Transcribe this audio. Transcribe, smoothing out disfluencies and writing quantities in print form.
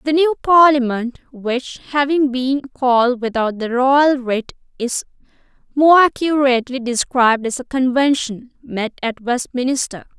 The new parliament, which, having been called without the royal writ, is more accurately described as a convention, met at Westminster.